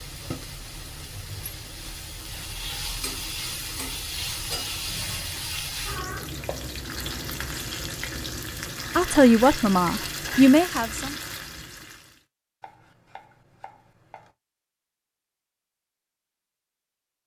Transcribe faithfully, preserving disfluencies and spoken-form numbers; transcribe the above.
I'll tell you what, Mama. You may have some...